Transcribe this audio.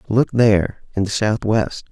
Look there, in the southwest.